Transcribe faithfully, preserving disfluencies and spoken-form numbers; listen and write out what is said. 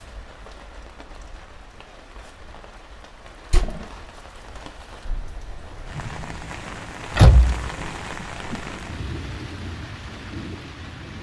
(no speech)